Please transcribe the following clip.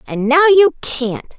And now you can't.